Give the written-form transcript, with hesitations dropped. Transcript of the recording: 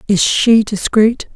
Is she discreet?